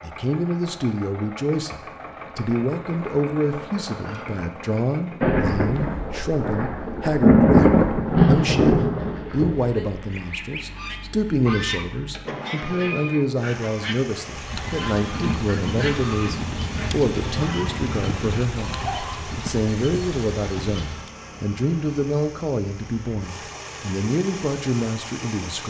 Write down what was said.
He came into the studio rejoicing to be welcomed over effusively by a drawn, long, shrunken, haggard man, unshaven, blue-white about the nostrils, stooping in his shoulders, and peering under his eyebrows nervously, at night tinkling a letter to Maisie, full of the tenderest regard for her health, but saying very little about his own, and dreamed of the melancholia to be born, and the nearly brought your master into a scrape.